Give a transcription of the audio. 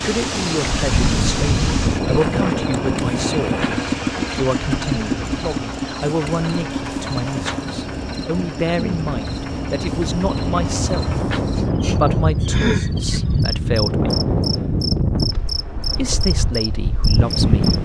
Should it be your pleasure to slay me, I will come to you with my sword. If you are content to flog me, I will run naked to my mistress. Only bear in mind that it was not myself, but my tools that failed me. Is this lady who loves me